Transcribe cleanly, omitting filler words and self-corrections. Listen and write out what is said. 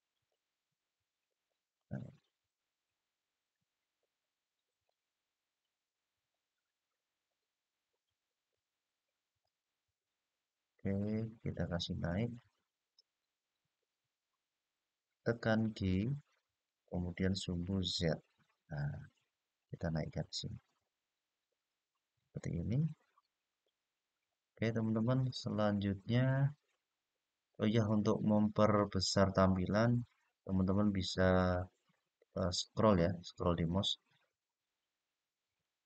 Evet. Oke, kita kasih naik, tekan G, kemudian sumbu Z. Nah, kita naikkan sini. Seperti ini. Oke, teman-teman, selanjutnya, oh ya, untuk memperbesar tampilan, teman-teman bisa scroll ya, scroll di mouse.